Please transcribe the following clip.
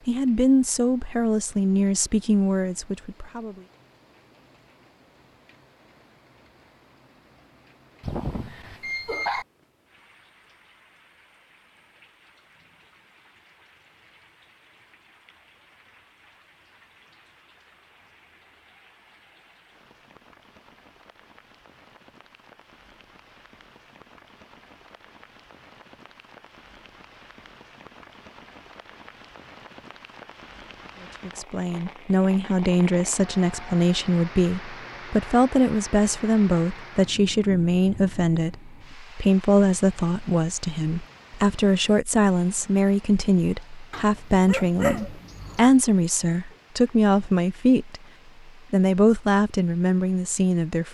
He had been so perilously near speaking words which would probably... to explain, knowing how dangerous such an explanation would be, but felt that it was best for them both that she should remain offended, painful as the thought was to him. After a short silence, Mary continued, half banteringly, "Answer me, sir. Took me off my feet." Then they both laughed in remembering the scene of their